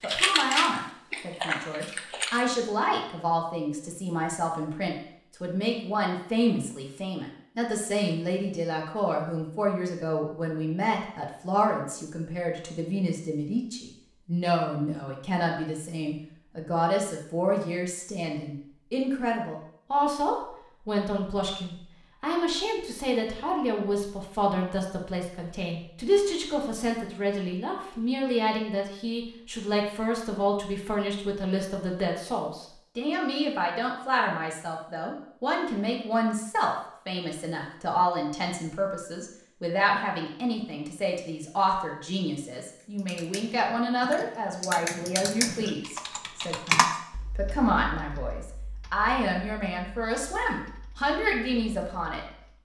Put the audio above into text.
"Who am I on?" said St. George. "I should like, of all things, to see myself in print. 'Twould make one famously famous." "Not the same Lady Delacour whom 4 years ago, when we met at Florence, you compared to the Venus de Medici. No, it cannot be the same. A goddess of 4 years' standing. Incredible." "Also," went on Plushkin, "I am ashamed to say that hardly a wisp of fodder does the place contain." To this Chichikov assented readily enough, merely adding that he should like first of all to be furnished with a list of the dead souls. "Damn me if I don't flatter myself, though. One can make oneself famous enough to all intents and purposes without having anything to say to these author geniuses. You may wink at one another as wisely as you please," said Clarence. "But come on, my boys. I am your man for a swim. 100 guineas upon it.